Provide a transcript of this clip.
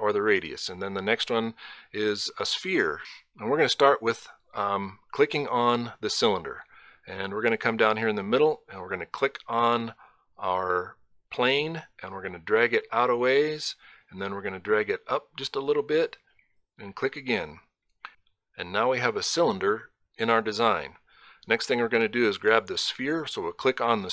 or the radius. And then the next one is a sphere. And we're going to start with clicking on the cylinder. And we're going to come down here in the middle and we're going to click on our plane and we're going to drag it out a ways, and then we're going to drag it up just a little bit and click again. And now we have a cylinder in our design. Next thing we're going to do is grab the sphere, so we'll click on the